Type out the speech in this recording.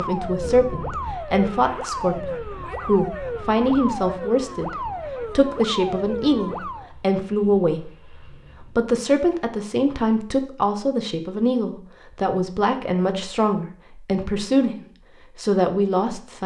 into a serpent and fought the scorpion, who, finding himself worsted, took the shape of an eagle and flew away. But the serpent at the same time took also the shape of an eagle that was black and much stronger, and pursued him, so that we lost sight